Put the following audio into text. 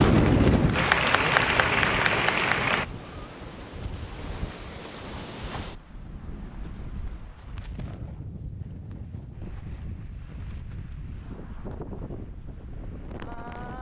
(no speech)